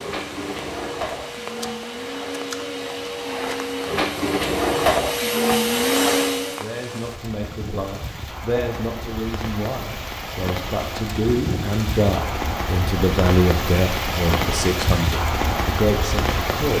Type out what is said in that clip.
Not to make a lie, there's not a reason why. There's but to do and die into the valley of death or the 600, the great central court.